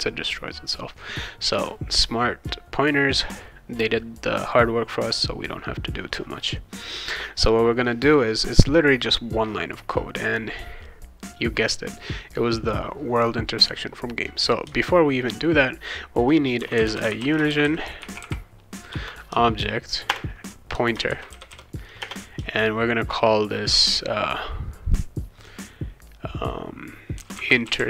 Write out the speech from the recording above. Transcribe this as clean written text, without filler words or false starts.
it destroys itself. So smart pointers, they did the hard work for us, so we don't have to do too much. So what we're gonna do is, it's literally just one line of code, and you guessed it, it was the world intersection from game. So before we even do that, what we need is a Unigine object pointer, and we're gonna call this